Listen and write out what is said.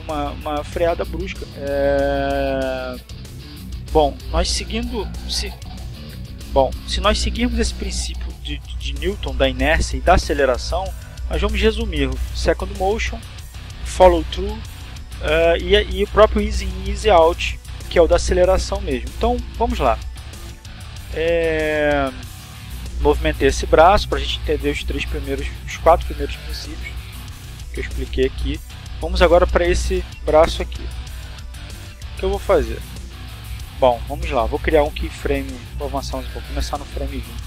uma freada brusca. Bom, se nós seguirmos esse princípio de Newton, da inércia e da aceleração, nós vamos resumir o second motion, follow through e o próprio easy in, easy out, que é o da aceleração mesmo. Então vamos lá. Movimentei esse braço para a gente entender os 4 primeiros princípios que eu expliquei aqui. Vamos agora para esse braço aqui. O que eu vou fazer? Bom, vamos lá. Vou criar um keyframe, vou avançar um pouco, começar no frame 20.